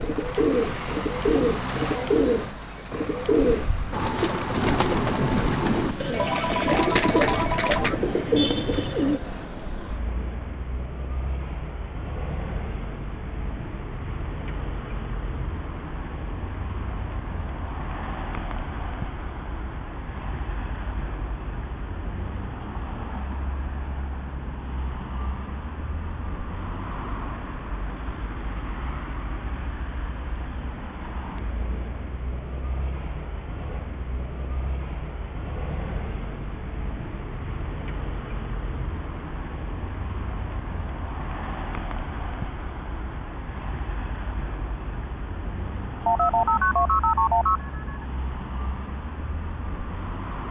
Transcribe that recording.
(no speech)